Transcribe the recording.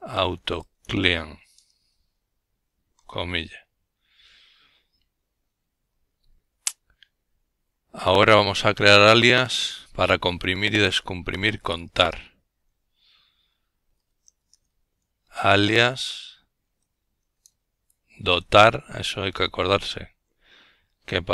autoclean, comillas. Ahora vamos a crear alias para comprimir y descomprimir contar. Alias dotar, eso hay que acordarse que